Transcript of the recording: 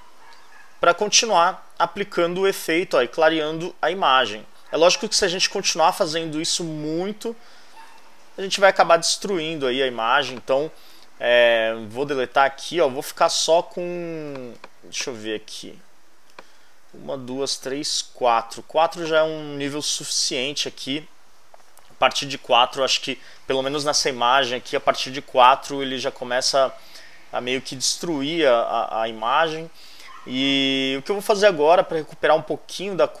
para continuar aplicando o efeito e clareando a imagem. É lógico que se a gente continuar fazendo isso muito, a gente vai acabar destruindo aí a imagem. Então vou deletar aqui, vou ficar só com, deixa eu ver aqui, 1, 2, 3, 4. 4 já é um nível suficiente aqui. A partir de 4, acho que pelo menos nessa imagem aqui, a partir de 4 ele já começa a meio que destruir a imagem. E o que eu vou fazer agora para recuperar um pouquinho da